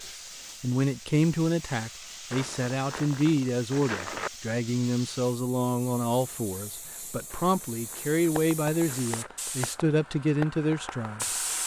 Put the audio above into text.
And when it came to an attack, they set out indeed as ordered, dragging themselves along on all fours, but promptly, carried away by their zeal, they stood up to get into their stride.